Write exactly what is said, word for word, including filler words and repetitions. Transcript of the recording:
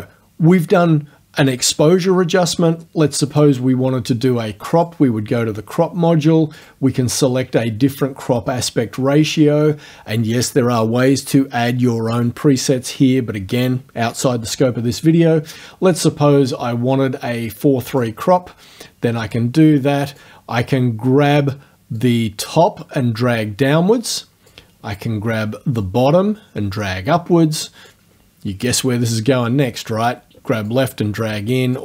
We've done an exposure adjustment. Let's suppose we wanted to do a crop. We would go to the crop module. We can select a different crop aspect ratio. And yes, there are ways to add your own presets here, but again, outside the scope of this video. Let's suppose I wanted a four three crop. Then I can do that. I can grab the top and drag downwards. I can grab the bottom and drag upwards. You guess where this is going next, right? Grab left and drag in,